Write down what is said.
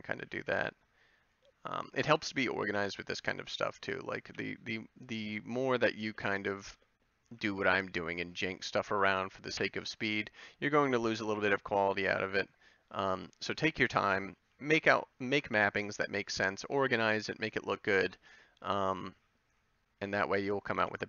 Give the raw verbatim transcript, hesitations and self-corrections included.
kind of do that. Um, it helps to be organized with this kind of stuff too. Like the the the more that you kind of do what I'm doing and jank stuff around for the sake of speed, you're going to lose a little bit of quality out of it. Um, so take your time, make out make mappings that make sense, organize it, make it look good, um, and that way you'll come out with a